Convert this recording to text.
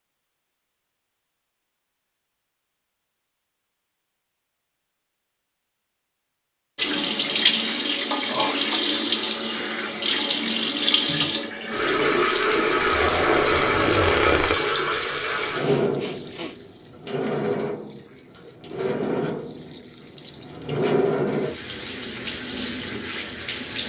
(no speech)